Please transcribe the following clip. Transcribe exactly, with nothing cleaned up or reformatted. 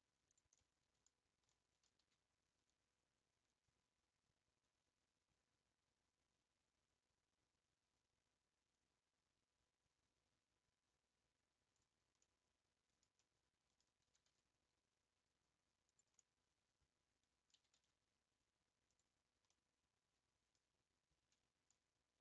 (no speech)